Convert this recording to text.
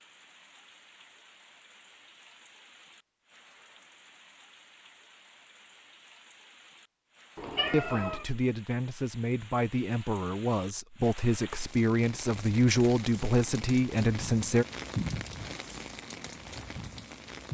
Different to the advances made by the Emperor was both his experience of the usual duplicity and insincerity.